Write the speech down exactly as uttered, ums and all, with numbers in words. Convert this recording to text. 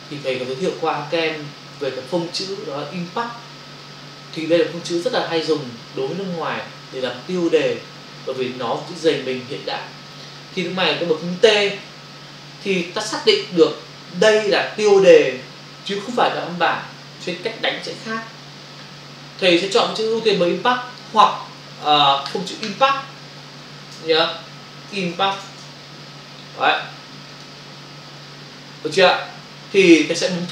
thì thầy có giới thiệu qua các em về cái phông chữ đó là impact. Thì đây là phông chữ rất là hay dùng đối với nước ngoài để làm tiêu đề, bởi vì nó chữ dày mình hiện đại. Thì lúc này cái bậc phông T thì ta xác định được đây là tiêu đề chứ không phải là âm bản, cho nên cách đánh sẽ khác. Thầy sẽ chọn chữ ưu tiên với impact hoặc uh, phông chữ impact nhớ, impact. Đấy. Được chưa? Thì thầy sẽ bấm